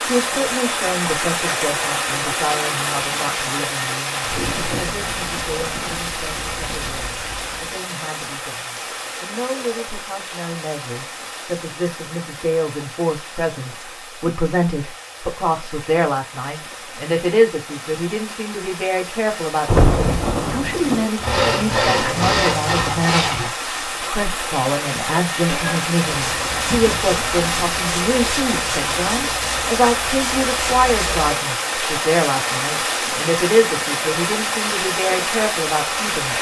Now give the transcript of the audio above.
He is certainly showing defensive judgment and desiring her mother not to live in the room. As if she could go up to the the thing had to be done. And no little precautionary measures, such as this of Mrs. Dale's enforced presence, would prevent it. But Crofts was there last night, and if it is a secret, he didn't seem to be very careful about it. How should he manage to sneak that smuggled on his management? Crestfallen and absent from his meeting. He has just been talking to you too, said John, about Casey the choir sergeant. Was there last night, and if it is a secret, he didn't seem to be very careful about keeping it.